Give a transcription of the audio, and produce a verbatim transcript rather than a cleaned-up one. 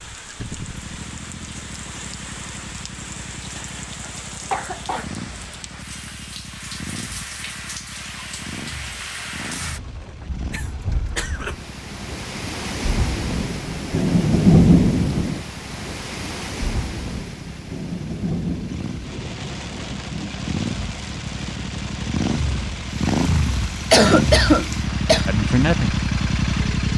Hadn't for nothing.